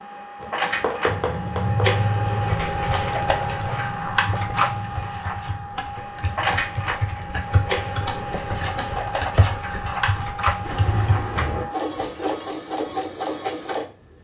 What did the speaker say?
(no speech)